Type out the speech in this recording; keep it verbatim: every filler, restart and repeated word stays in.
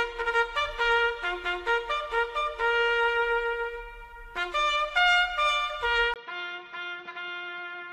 (no speech)